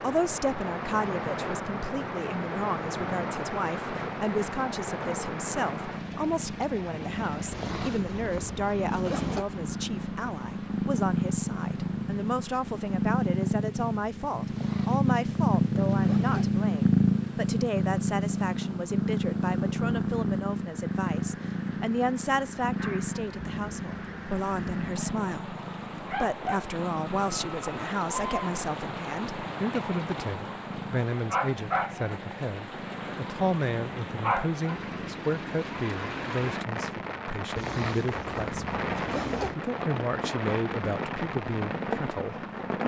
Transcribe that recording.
Although Stepan Arkadyevitch was completely in the wrong as regards his wife, and was conscious of this himself, almost everyone in the house, even the nurse, Darya Alexandrovna's chief ally, was on his side. "And the most awful thing about it is that it's all my fault, though I'm not to blame." But today that satisfaction was embittered by Matrona Philimonovna's advice, and the unsatisfactory state of the household. Orland and her smile. "But after all, while she was in the house, I kept myself in hand." Near the foot of the table, Van Emmon's agent sat at the head. A tall man with an imposing, square-cut beard rose to his feet. Patiently knitted clasped hands. "You don't remark she made about people being cattle?"